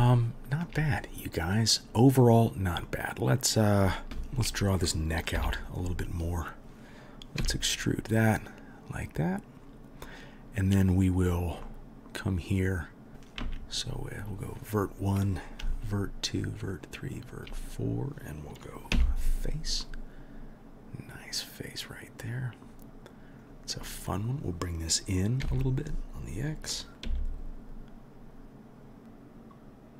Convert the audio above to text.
Not bad, you guys. Overall, not bad. Let's draw this neck out a little bit more. Let's extrude that like that. And then we will come here. So we'll go vert 1, vert 2, vert 3, vert 4, and we'll go face. Nice face right there. It's a fun one. We'll bring this in a little bit on the X.